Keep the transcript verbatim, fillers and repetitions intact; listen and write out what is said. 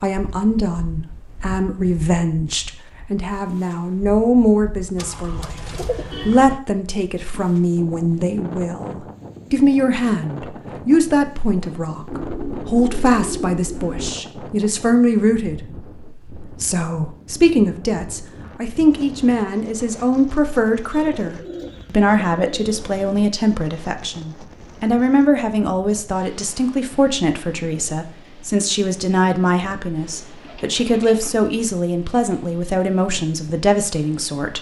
I am undone, am revenged, and have now no more business for life. Let them take it from me when they will. Give me your hand. Use that point of rock. Hold fast by this bush. It is firmly rooted. So, speaking of debts, I think each man is his own preferred creditor. It's been our habit to display only a temperate affection, and I remember having always thought it distinctly fortunate for Teresa, since she was denied my happiness, that she could live so easily and pleasantly without emotions of the devastating sort